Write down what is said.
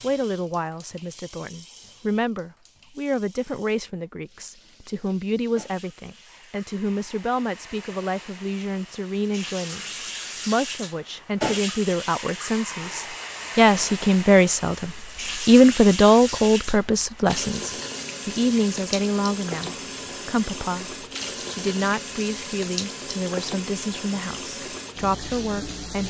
"Wait a little while," said Mr. Thornton. "Remember, we are of a different race from the Greeks, to whom beauty was everything, and to whom Mr. Bell might speak of a life of leisure and serene enjoyment, much of which entered in through their outward senses. Yes, he came very seldom, even for the dull, cold purpose of lessons. The evenings are getting longer now. Come, papa." She did not breathe freely till they were some distance from the house, dropped her work, and